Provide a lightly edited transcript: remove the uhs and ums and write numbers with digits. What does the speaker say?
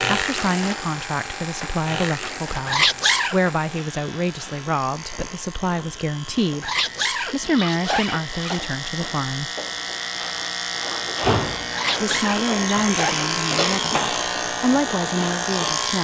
After signing a contract for the supply of electrical power, whereby he was outrageously robbed, but the supply was guaranteed, Mr. Merrick and Arthur returned to the farm. The smaller and rounder band in the left, and likewise a more agreeable smell,